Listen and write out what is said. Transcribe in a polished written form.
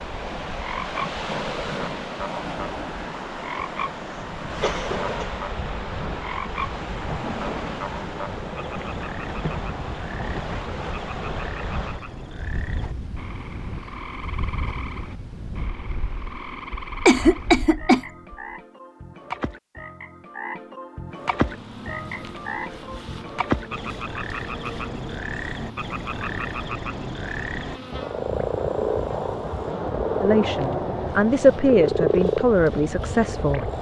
And this appears to have been tolerably successful.